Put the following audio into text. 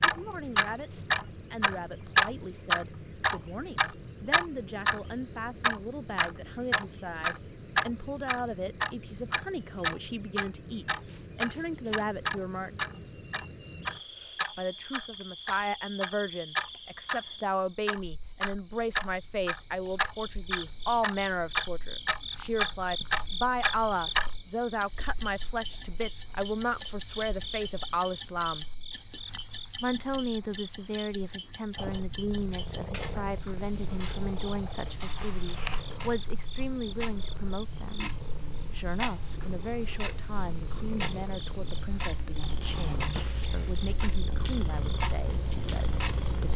"Good morning, Rabbit." And the rabbit politely said, "Good morning." Then the jackal unfastened a little bag that hung at his side and pulled out of it a piece of honeycomb which he began to eat. And turning to the rabbit, he remarked, "By the truth of the Messiah and the Virgin, except thou obey me and embrace my faith, I will torture thee all manner of torture." She replied, "By Allah, though thou cut my flesh to bits, I will not forswear the faith of Al-Islam." Montoni, though the severity of his temper and the gloominess of his pride prevented him from enjoying such festivities, was extremely willing to promote them. Sure enough, in a very short time, the queen's manner toward the princess began to change. "With making his queen, I would say," she said.